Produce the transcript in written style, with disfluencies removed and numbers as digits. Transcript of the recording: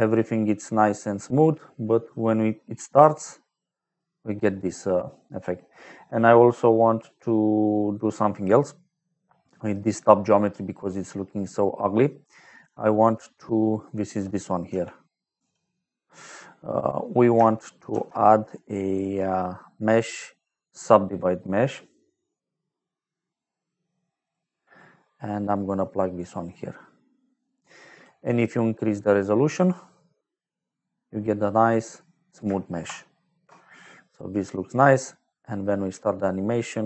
everything is nice and smooth, but when it starts, we get this effect. And I also want to do something else with this top geometry because it's looking so ugly. I want to, this is this one here. We want to add a mesh, subdivide mesh. And I'm going to plug this one here. And if you increase the resolution, you get a nice smooth mesh. So this looks nice. And when we start the animation,